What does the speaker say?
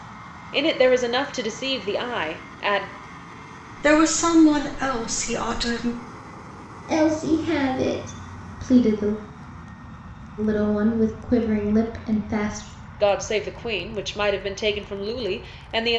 In it there is enough to deceive the eye. Add, there was someone else he ought to have... Elsie, have it, pleaded the little one with quivering lip and fast... God save the Queen, which might have been taken from Lully, and the